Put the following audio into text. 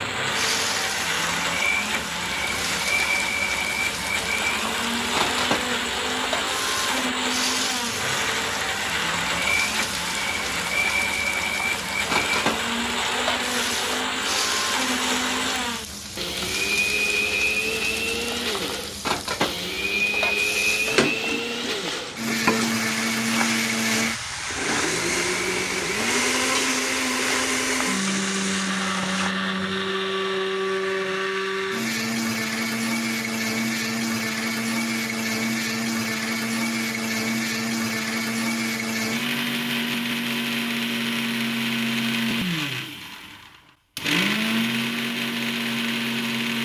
(no speech)